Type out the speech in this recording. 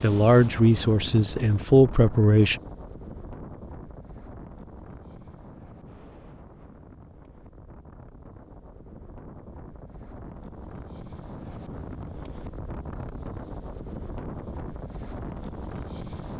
large resources and full preparation.